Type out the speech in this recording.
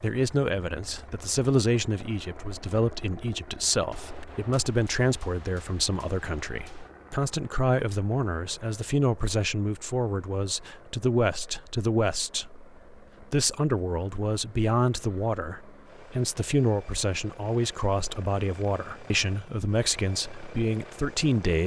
There is no evidence that the civilization of Egypt was developed in Egypt itself. It must have been transported there from some other country. Constant cry of the mourners as the funeral procession moved forward was, "To the west, to the west." This underworld was beyond the water, hence the funeral procession always crossed a body of water. The Mexicans being 13 days